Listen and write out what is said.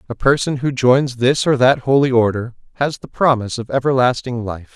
A person who joins this or that holy order has the promise of everlasting life.